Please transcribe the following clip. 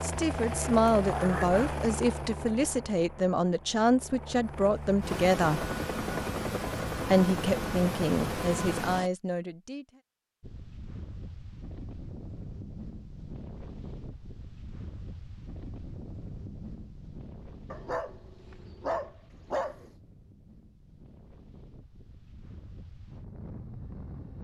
Stifford smiled at them both as if to felicitate them on the chance which had brought them together. And he kept thinking, as his eyes noted details.